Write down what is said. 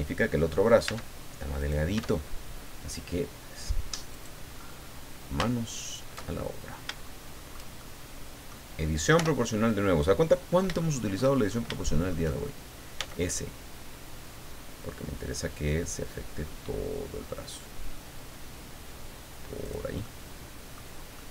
significa que el otro brazo está más delgadito. Así que manos a la obra. Edición proporcional de nuevo. ¿Se da cuenta cuánto hemos utilizado la edición proporcional el día de hoy? S. Porque me interesa que se afecte todo el brazo. Por ahí.